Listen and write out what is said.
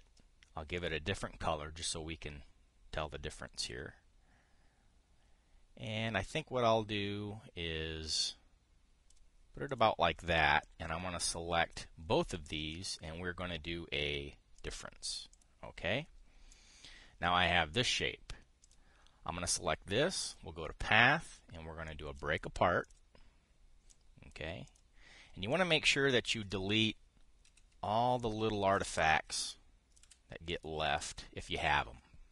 I'll give it a different color just so we can tell the difference here. And I think what I'll do is put it about like that, and I'm going to select both of these, and we're going to do a difference. Okay? Now I have this shape. I'm going to select this, we'll go to Path, and we're going to do a break apart. Okay? And you want to make sure that you delete all the little artifacts that get left if you have them.